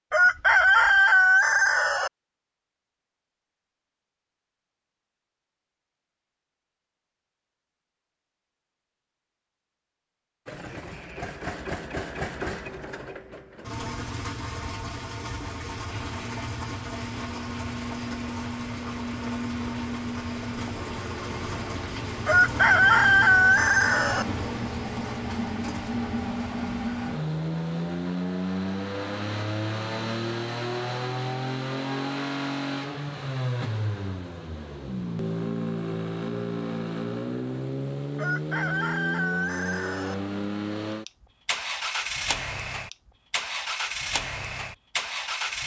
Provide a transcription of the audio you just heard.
(no speech)